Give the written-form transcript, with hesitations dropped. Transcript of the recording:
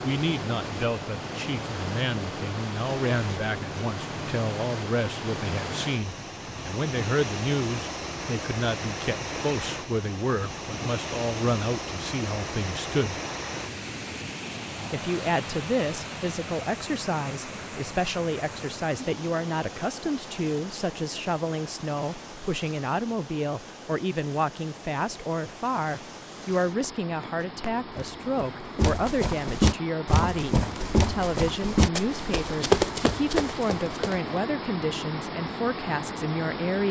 We need not doubt that the chief and the man with him now ran back at once to tell all the rest what they had seen, and when they heard the news they could not be kept close where they were, but must all run out to see how things stood. If you add to this physical exercise, especially exercise that you are not accustomed to, such as shoveling snow, pushing an automobile, or even walking fast or far, you are risking a heart attack, a stroke, or other damage to your body. Television and newspapers to keep informed of current weather conditions and forecasts in your area.